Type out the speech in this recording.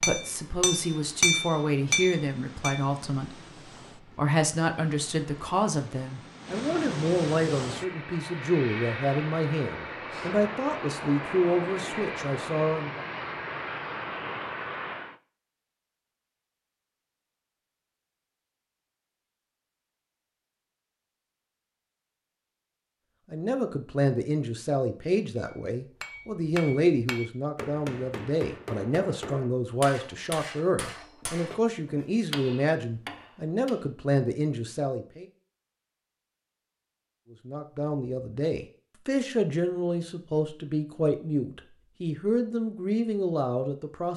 But suppose he was too far away to hear them, replied Altamont, or has not understood the cause of them. I wanted more light on a certain piece of jewelry I had in my hand, and I thoughtlessly threw over a switch I saw on... I never could plan to injure Sally Page that way, or the young lady who was knocked down the other day, but I never strung those wires to shock her. And of course you can easily imagine, I never could plan to injure Sally Page who was knocked down the other day. Fish are generally supposed to be quite mute. He heard them grieving aloud at the process